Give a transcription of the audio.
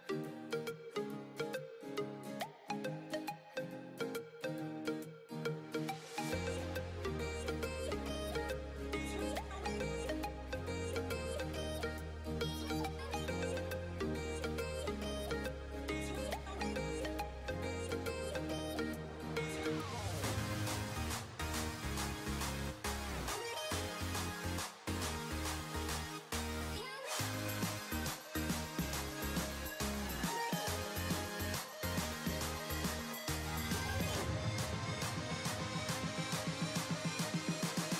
(no speech)